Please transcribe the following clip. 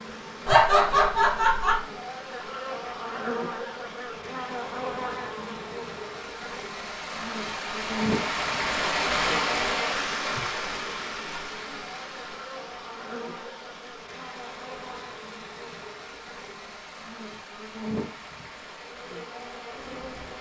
(no speech)